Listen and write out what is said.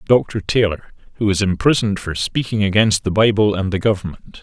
Dr. Taylor, who was imprisoned for speaking against the Bible and the government.